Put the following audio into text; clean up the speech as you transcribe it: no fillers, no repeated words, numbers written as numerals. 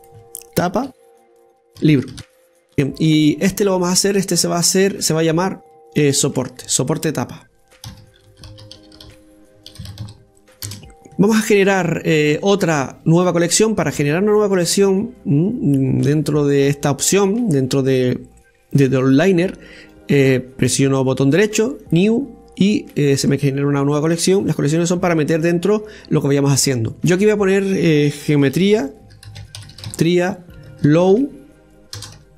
tapa, libro. Bien, y este lo vamos a hacer, se va a llamar soporte tapa. Vamos a generar otra nueva colección. Para generar una nueva colección dentro de esta opción, dentro de Onliner, presiono botón derecho, New, y se me genera una nueva colección. Las colecciones son para meter dentro lo que vayamos haciendo. Yo aquí voy a poner geometría, tria, low,